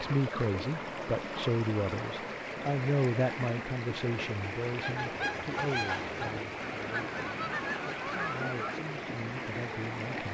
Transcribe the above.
makes me crazy, but so do others. I know that my conversation bores him to old and delightful, but somehow it seems to me that I gain my time.